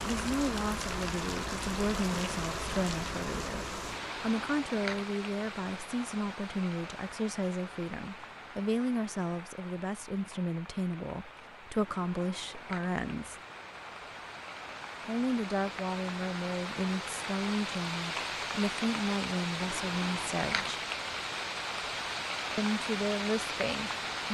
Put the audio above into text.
There's no loss of liberty to subordinate ourselves to our natural leader. On the contrary, we thereby seize an opportunity to exercise our freedom, availing ourselves of the best instrument obtainable to accomplish our ends. Only the dark water murmured in its stony channel, and the faint night wind rustled in the sedge. Into the wrist bank,